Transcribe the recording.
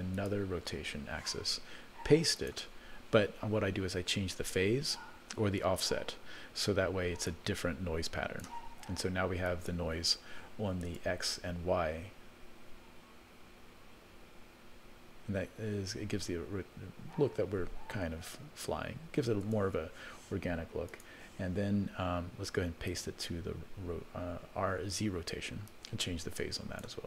another rotation axis, paste it, but what I do is I change the phase or the offset, so that way it's a different noise pattern. And so now we have the noise on the X and Y, and that is, it gives the look that we're kind of flying, gives it more of a organic look. And then let's go ahead and paste it to the RZ rotation and change the phase on that as well.